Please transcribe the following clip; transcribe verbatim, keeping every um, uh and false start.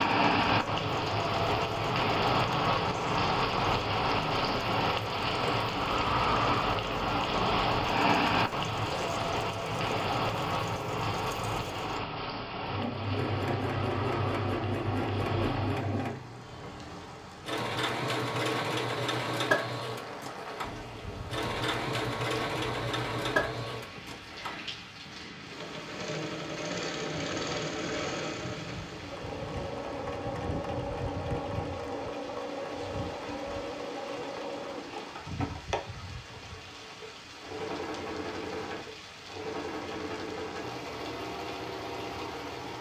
(no speech)